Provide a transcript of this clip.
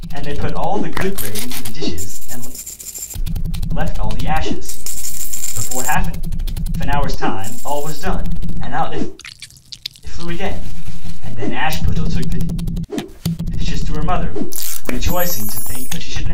and they put all the good gravy into the dishes and left all the ashes. Before half an hour's time, all was done, and out they flew again. And then Ashputtel took the dishes to her mother, rejoicing to think that she should